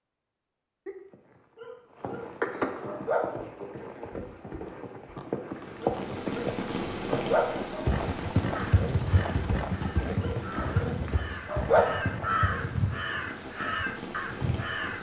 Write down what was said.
(no speech)